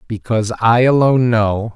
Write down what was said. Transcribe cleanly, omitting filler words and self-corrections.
because I alone know